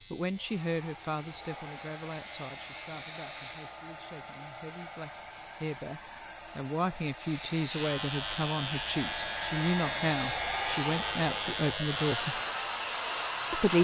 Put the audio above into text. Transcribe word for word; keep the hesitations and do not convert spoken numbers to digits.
But when she heard her father's step on the gravel outside, she started up and hastily shaking her heavy black hair back and wiping a few tears away that had come on her cheeks, she knew not how, she went out to open the door. Rapidly